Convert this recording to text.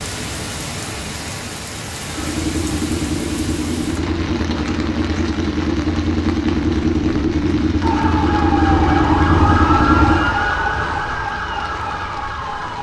(no speech)